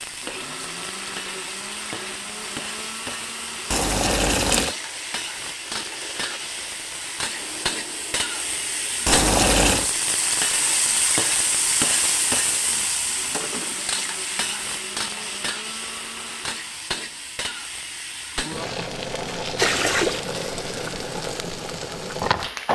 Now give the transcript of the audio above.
(no speech)